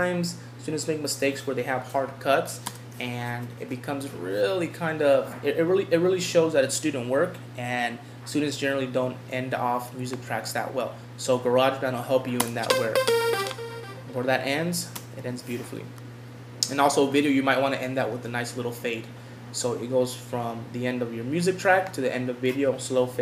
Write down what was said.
Sometimes students make mistakes where they have hard cuts, and it becomes really it really shows that it's student work, and students generally don't end off music tracks that well. So GarageBand will help you in that where that ends, it ends beautifully. And also video, you might want to end that with a nice little fade. So it goes from the end of your music track to the end of video, slow fade.